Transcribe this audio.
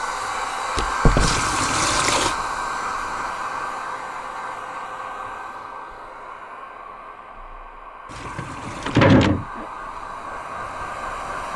(no speech)